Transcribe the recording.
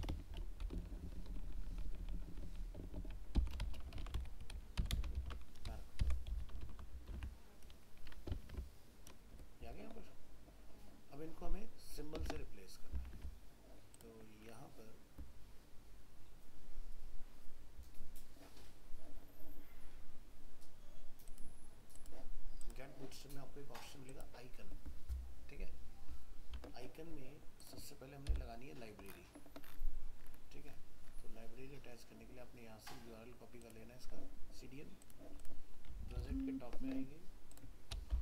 यहाँ पर अब इनको हमें सिंबल से रिप्लेस करना है। तो यहाँ पर गेट बूटस्ट्रैप में आपको एक ऑप्शन मिलेगा आइकन, ठीक है। आइकन में सबसे पहले हमने लगानी है लाइब्रेरी, ठीक है। तो लाइब्रेरी अटैच करने के लिए आपने यहाँ से URL कॉपी कर लेना है इसका, CDN प्रोजेक्ट के टॉप में आएंगे,